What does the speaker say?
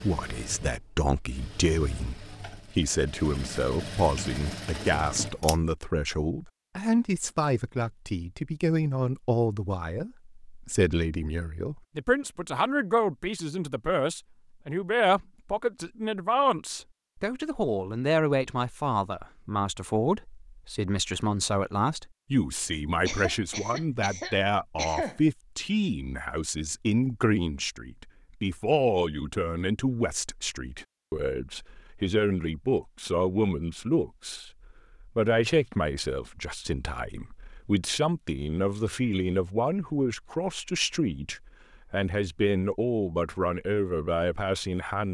"What is that donkey doing?" he said to himself, pausing aghast on the threshold. "And is 5 o'clock tea to be going on all the while?" said Lady Muriel. "The prince puts 100 gold pieces into the purse, and Hubert pockets it in advance." "Go to the hall, and there await my father, Master Ford," said Mistress Monceux at last. "You see, my precious one, that there are 15 houses in Green Street before you turn into West Street. Words, his only books are woman's looks. But I checked myself just in time, with something of the feeling of one who has crossed a street and has been all but run over by a passing hand